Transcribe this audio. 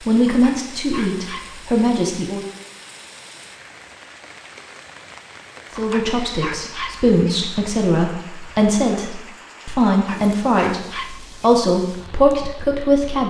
When we commenced to eat, Her Majesty ordered silver chopsticks, spoons, etc., and said, fine and fried. Also, pork cooked with cabbage.